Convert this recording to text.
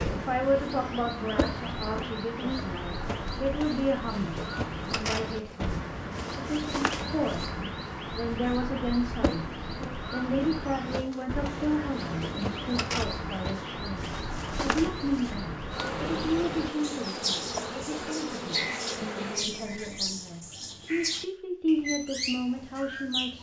If I were to talk about our traditions now, it would be a humble. Before, when there was a genocide, then Lady Catherine went up to her husband and stood close by his side. I do not mean that. It is really the gentle. It is empathy. She is chiefly thinking at this moment how she might